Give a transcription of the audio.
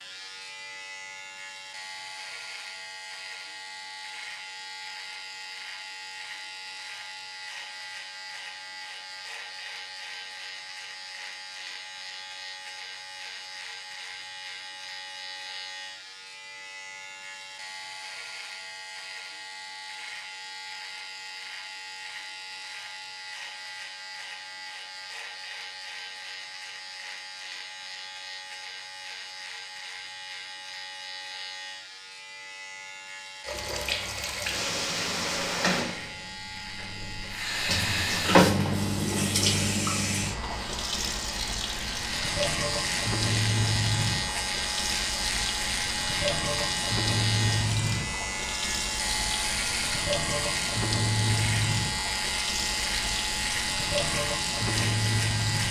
(no speech)